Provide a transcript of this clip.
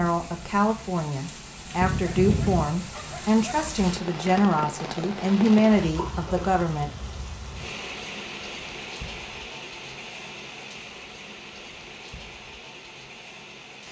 of California after due form and trusting to the generosity and humanity of the government.